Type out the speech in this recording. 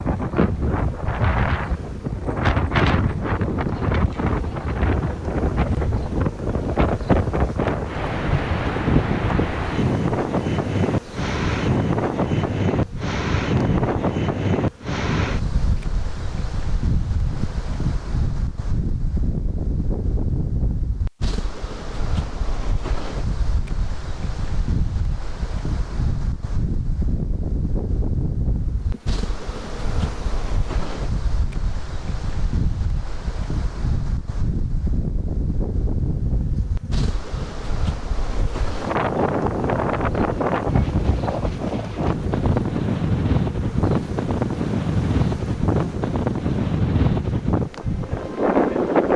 (no speech)